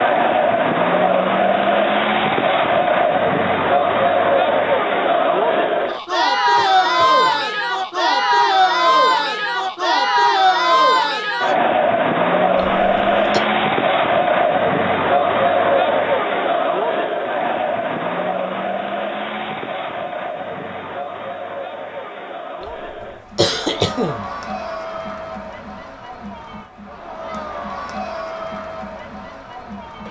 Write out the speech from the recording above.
(no speech)